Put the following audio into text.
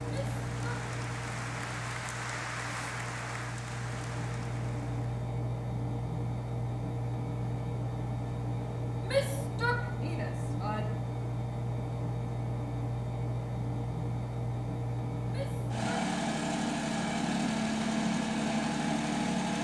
(no speech)